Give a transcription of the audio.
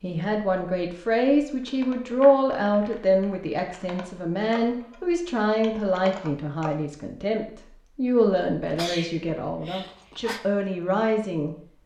He had one great phrase which he would drawl out at them with the accents of a man who is trying politely to hide his contempt. "You'll learn better as you get older. Early rising.